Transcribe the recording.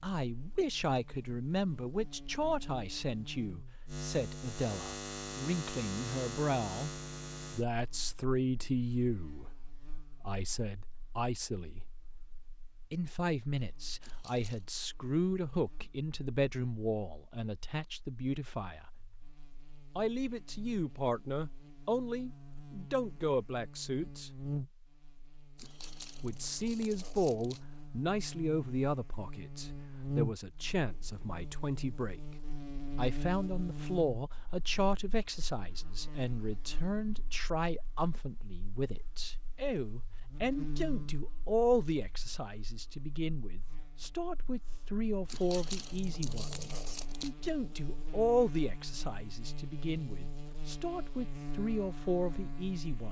I wish I could remember which chart I sent you, said Adela, wrinkling her brow. That's 3 to you, I said icily. In 5 minutes I had screwed a hook into the bedroom wall and attached the beautifier. I leave it to you, partner. Only don't go a black suit. With Celia's ball nicely over the other pocket, there was a chance of my 20 break. I found on the floor a chart of exercises and returned triumphantly with it. Oh, and don't do all the exercises to begin with. Start with 3 or 4 of the easy ones. Don't do all the exercises to begin with. Start with 3 or 4 of the easy ones.